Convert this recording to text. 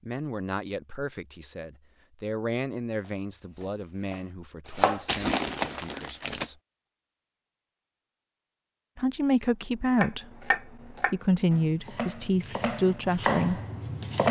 Men were not yet perfect, he said. There ran in their veins the blood of men who for 20 centuries had been Christians. How'd you make her keep out? He continued, his teeth still chattering.